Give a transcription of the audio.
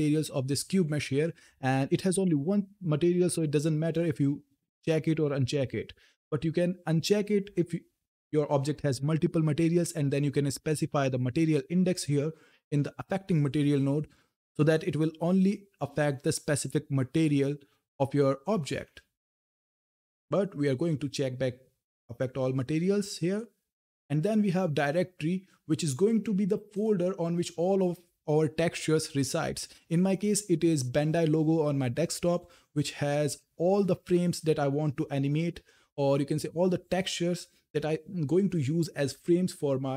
materials of this cube mesh here, and it has only one material, so it doesn't matter if you check it or uncheck it. But you can uncheck it if your object has multiple materials, and then you can specify the material index here in the affecting material node so that it will only affect the specific material of your object. But we are going to check back affect all materials here. And then we have directory, which is going to be the folder on which all of our textures resides. In my case, it is Bandai logo on my desktop, which has all the frames that I want to animate, or you can say all the textures that I'm going to use as frames for my